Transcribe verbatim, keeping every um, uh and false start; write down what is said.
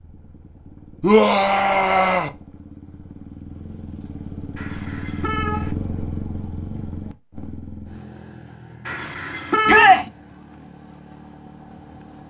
Ah!